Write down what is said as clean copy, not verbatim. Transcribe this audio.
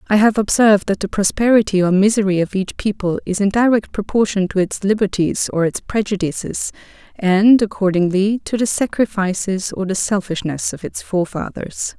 I have observed that the prosperity or misery of each people is in direct proportion to its liberties or its prejudices, and, accordingly, to the sacrifices or the selfishness of its forefathers.